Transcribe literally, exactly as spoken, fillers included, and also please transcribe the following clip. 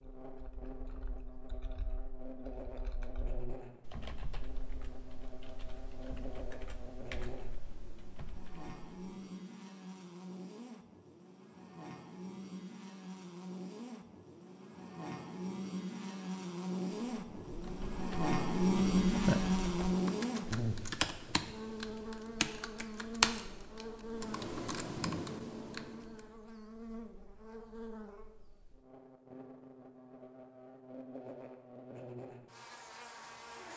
(no speech)